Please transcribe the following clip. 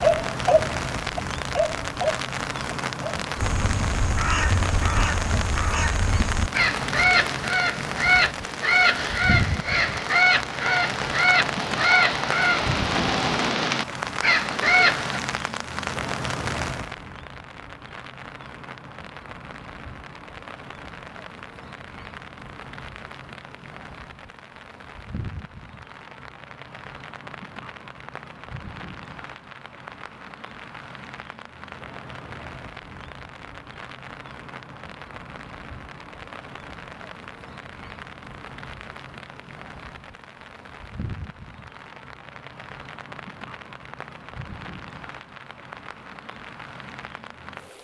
(no speech)